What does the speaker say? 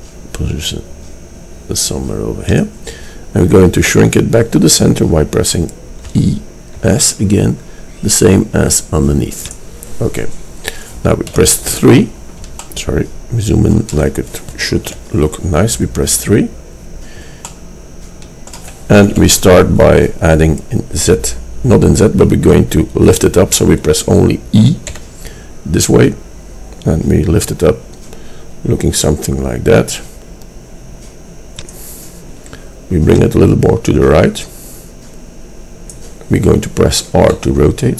position somewhere over here. And we're going to shrink it back to the center by pressing ES again, the same as underneath. Okay, now we pressed 3. Sorry, we zoom in like it should look nice. We press 3. And we start by adding in Z, not in Z, but we're going to lift it up. So we press only E this way, and we lift it up, looking something like that. We bring it a little more to the right. We're going to press R to rotate.